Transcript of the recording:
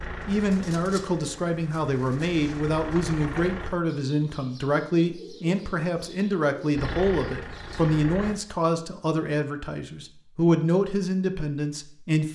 even an article describing how they were made without losing a great part of his income directly and perhaps indirectly the whole of it from the annoyance caused to other advertisers who would note his independence and